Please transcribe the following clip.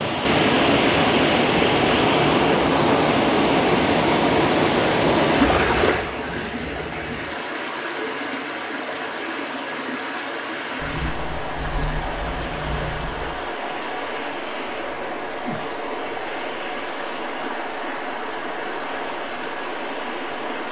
(no speech)